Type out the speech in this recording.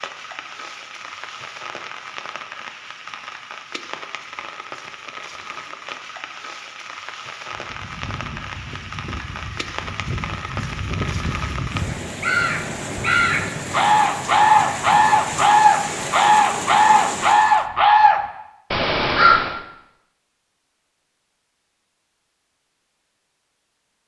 (no speech)